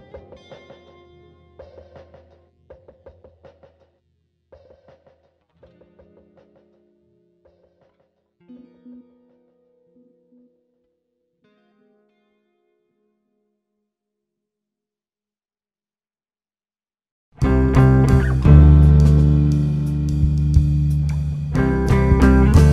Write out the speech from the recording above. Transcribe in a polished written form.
(no speech)